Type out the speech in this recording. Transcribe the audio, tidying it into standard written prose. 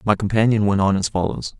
My companion went on as follows.